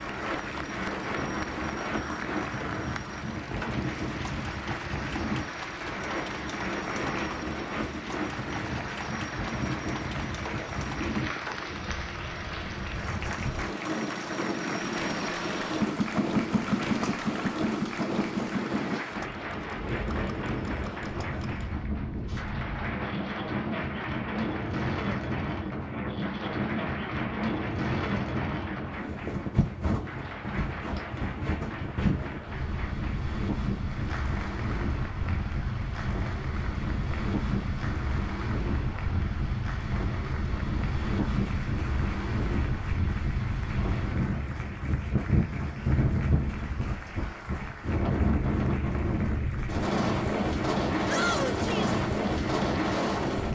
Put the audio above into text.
(no speech)